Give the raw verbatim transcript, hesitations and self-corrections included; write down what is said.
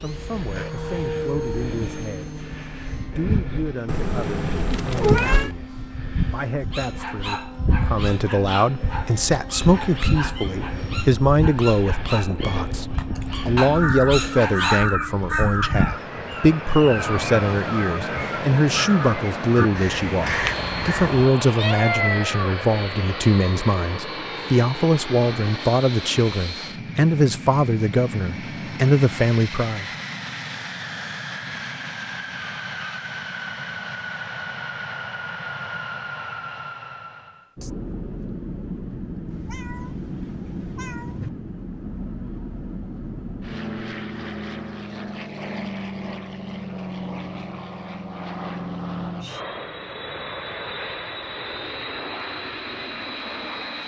From somewhere a saying floated into his head. Doing good unto others earns happiness. By heck, that's true, commented aloud, and sat smoking peacefully, his mind aglow with pleasant thoughts. A long yellow feather dangled from her orange hat. Big pearls were set on her ears, and her shoe buckles glittered as she walked. Different worlds of imagination revolved in the two men's minds. Theophilus Waldron thought of the children, and of his father the governor, and of the family pride.